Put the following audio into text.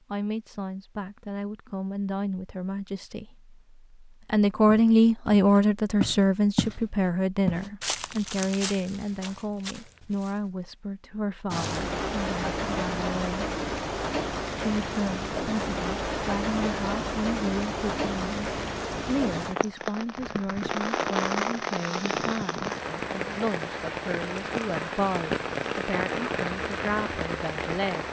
I made signs back that I would come and dine with Her Majesty, and accordingly I ordered that her servants should prepare her dinner and carry it in and then call me. Nora whispered to her father and then to Daniel. She returned and said, driving the house on the wheel quickly. Clear that his Spanish nourishment formed and played his hand, and blows that hurried to went by, prepared in turn to grapple without the leg.